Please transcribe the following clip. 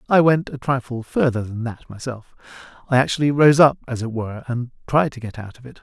I went a trifle further than that myself. I actually rose up, as it were, and tried to get out of it.